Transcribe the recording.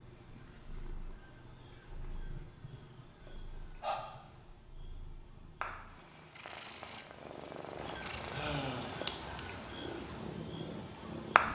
(no speech)